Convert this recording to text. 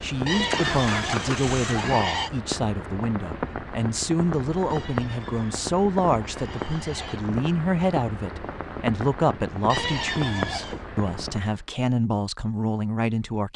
She used the bone to dig away the wall each side of the window, and soon the little opening had grown so large that the princess could lean her head out of it and look up at lofty trees. To us to have cannonballs come rolling right into our